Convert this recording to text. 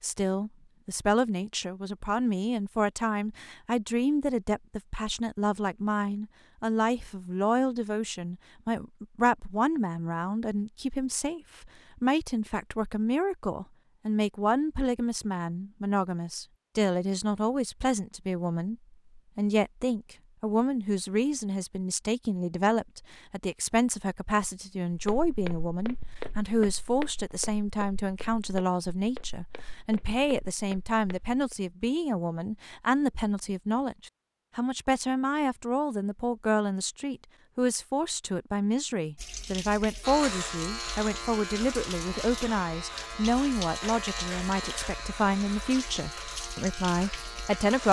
Still, the spell of nature was upon me, and for a time I dreamed that a depth of passionate love like mine, a life of loyal devotion, might wrap one man round and keep him safe, might in fact work a miracle, and make one polygamous man monogamous. Still, it is not always pleasant to be a woman. And yet think, a woman whose reason has been mistakenly developed at the expense of her capacity to enjoy being a woman, and who is forced at the same time to encounter the laws of nature, and pay at the same time the penalty of being a woman and the penalty of knowledge. How much better am I, after all, than the poor girl in the street, who is forced to it by misery? That if I went forward with you, I went forward deliberately with open eyes, knowing what, logically, I might expect to find in the future. Reply, at 10 o'clock.